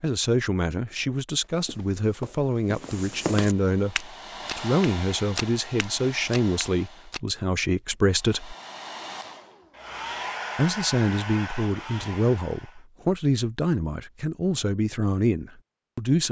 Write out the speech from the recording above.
As a social matter, she was disgusted with her for following up the rich landowner. Throwing herself at his head so shamelessly was how she expressed it. As the sand is being poured into the well hole, quantities of dynamite can also be thrown in. Do so